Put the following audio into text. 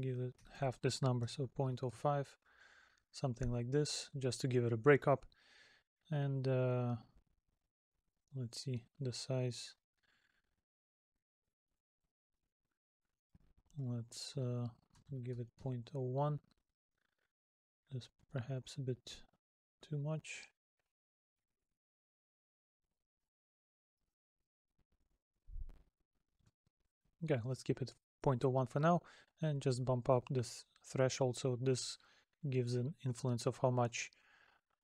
give it half this number, so 0.05, something like this, just to give it a breakup. And let's see the size. Let's give it 0.01. That's perhaps a bit too much. Okay, let's keep it 0.01 for now and just bump up this threshold, so this gives an influence of how much